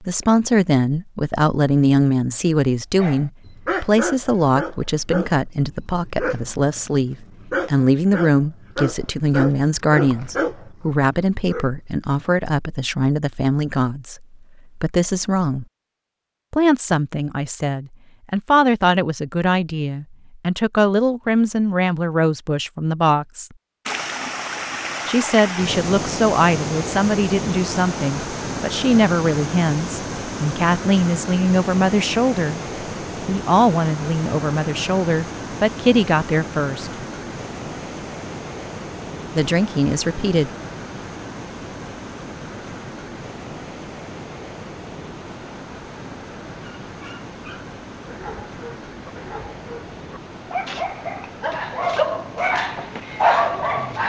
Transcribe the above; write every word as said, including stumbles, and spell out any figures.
The sponsor then, without letting the young man see what he's doing, places the lock, which has been cut, into the pocket of his left sleeve, and leaving the room, gives it to the young man's guardians, who wrap it in paper and offer it up at the shrine of the family gods. But this is wrong. "Plant something," I said, and Father thought it was a good idea, and took a little crimson rambler rosebush from the box. She said we should look so idle if somebody didn't do something, but she never really hens, and Kathleen is leaning over Mother's shoulder. We all wanted to lean over Mother's shoulder, but Kitty got there first. The drinking is repeated.